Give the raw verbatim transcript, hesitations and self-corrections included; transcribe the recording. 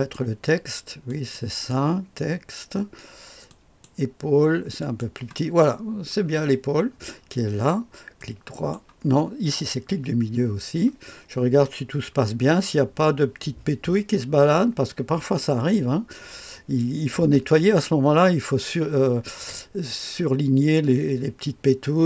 Être le texte, oui c'est ça, texte, épaule, c'est un peu plus petit, voilà, c'est bien l'épaule qui est là, clic droit, non, ici c'est clic du milieu aussi, je regarde si tout se passe bien, s'il n'y a pas de petites pétouilles qui se baladent, parce que parfois ça arrive, hein. Il, il faut nettoyer, à ce moment-là, il faut sur, euh, surligner les, les petites pétouilles,